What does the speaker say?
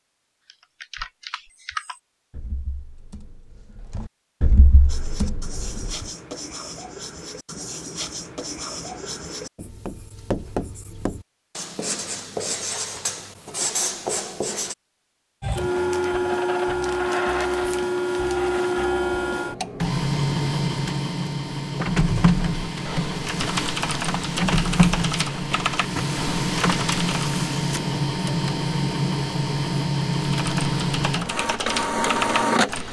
(no speech)